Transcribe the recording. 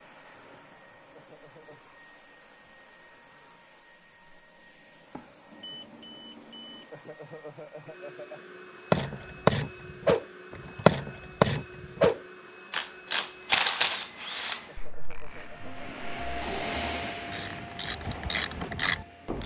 (no speech)